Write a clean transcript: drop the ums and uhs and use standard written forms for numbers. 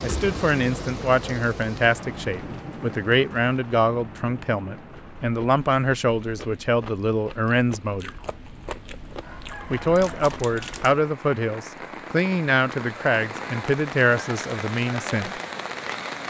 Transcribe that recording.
I stood for an instant watching her fantastic shape, with the great rounded goggled trunked helmet, and the lump on her shoulders which held the little Erentz motor. We toiled upward out of the foothills, clinging now to the crags and pitted terraces of the main ascent.